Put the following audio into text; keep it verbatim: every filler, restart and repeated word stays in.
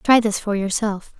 Try this for yourself.